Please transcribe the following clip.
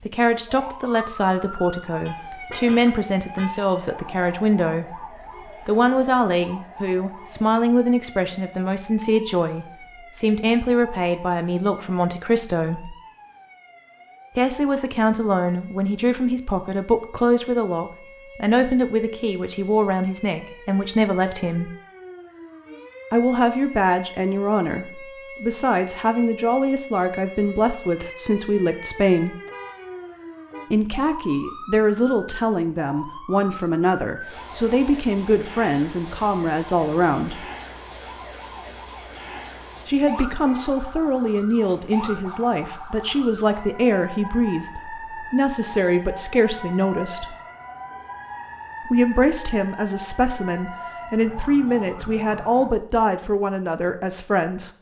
The carriage stopped at the left side of the portico. 2 men presented themselves at the carriage window. The one was Ali, who, smiling with an expression of the most sincere joy, seemed amply repaid by a mere look from Monte Cristo. Scarcely was the Count alone when he drew from his pocket a book closed with a lock, and opened it with a key which he wore round his neck, and which never left him. "I will have your badge and your honour, besides having the jolliest lark I've been blessed with since we licked Spain. In khaki there is little telling them one from another, so they became good friends and comrades all around." She had become so thoroughly annealed into his life that she was like the air he breathed, necessary but scarcely noticed. We embraced him as a specimen, and in 3 minutes we had all but died for one another as friends.